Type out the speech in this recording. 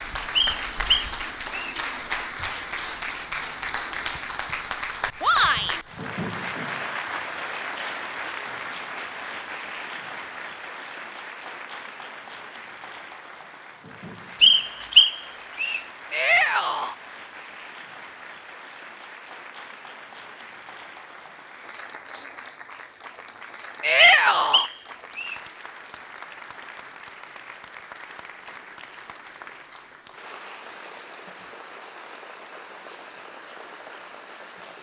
Why? Yeah. Yeah.